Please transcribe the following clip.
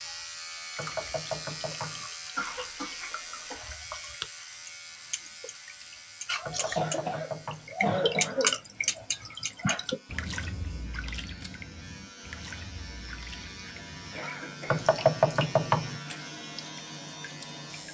(no speech)